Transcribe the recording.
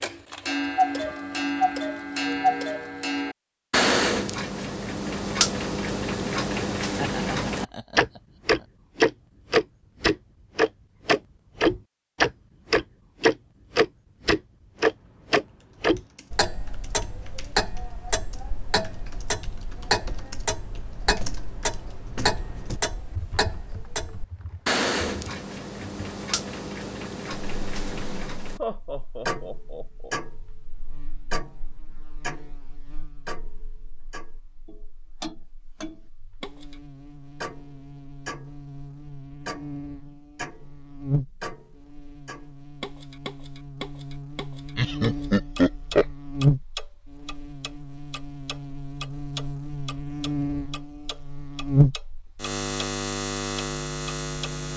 (no speech)